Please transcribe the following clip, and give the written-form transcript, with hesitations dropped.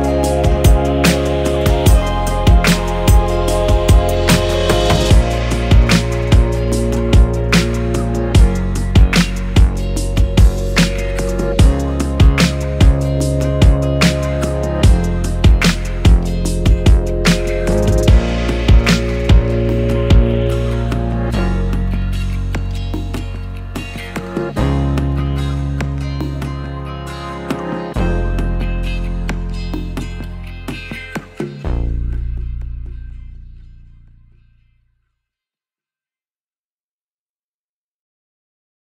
(no speech)